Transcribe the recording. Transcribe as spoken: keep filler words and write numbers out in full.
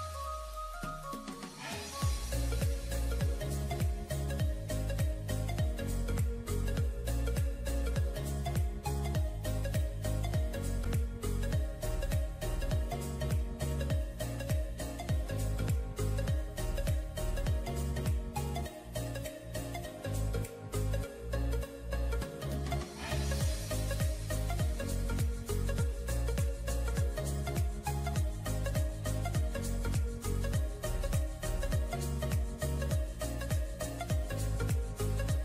(no speech)